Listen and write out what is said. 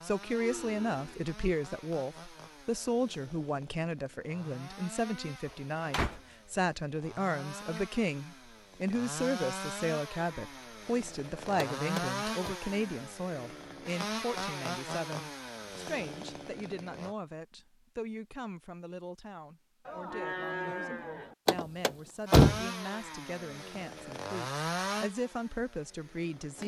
So curiously enough, it appears that Wolfe, the soldier who won Canada for England in 1759, sat under the arms of the King, in whose service the sailor Cabot hoisted the flag of England over Canadian soil in 1497. Strange that you did not know of it, though you come from the little town, or did long years ago. Now men were suddenly being massed together in camps and fleets, as if on purpose to breed disease